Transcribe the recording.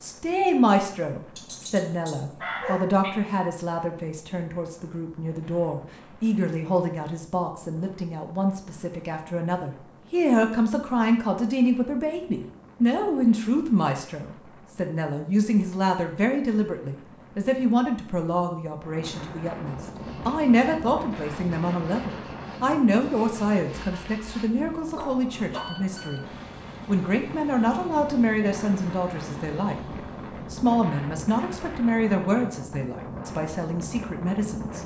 "Stay, Maestro!" said Nello, while the doctor had his lathered face turned towards the group near the door, eagerly holding out his box and lifting out one specific after another. "Here comes a crying contadina with her baby." "No, in truth, Maestro," said Nello, using his lather very deliberately, as if he wanted to prolong the operation to the utmost. "I never thought of placing them on a level. I know your science comes next to the miracles of Holy Church for mystery. When great men are not allowed to marry their sons and daughters as they like, small men must not expect to marry their words as they like, by selling secret medicines.